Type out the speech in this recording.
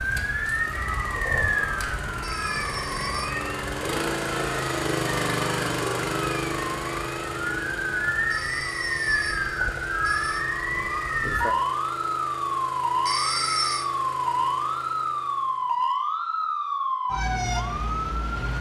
(no speech)